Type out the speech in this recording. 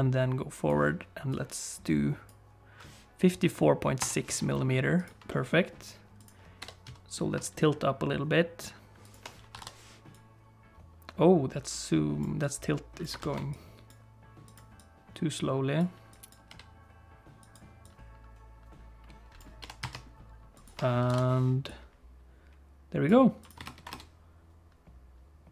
and then go forward and let's do 54.6 millimeter. Perfect. So let's tilt up a little bit. Oh, that's tilt is going too slowly. And there we go.